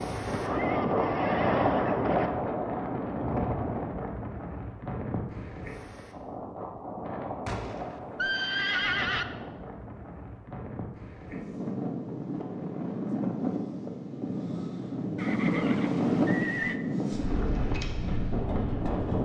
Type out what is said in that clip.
(no speech)